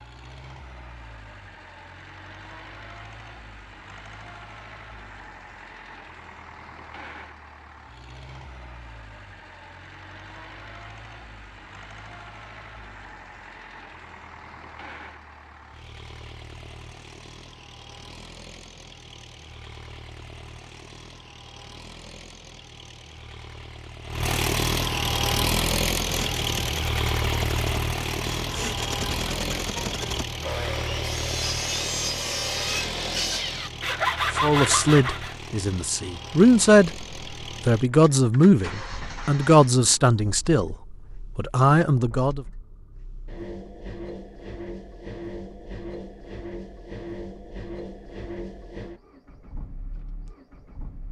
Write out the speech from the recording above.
All of Slid is in the sea. Rune said, "There be gods of moving, and gods of standing still, but I am the god of..."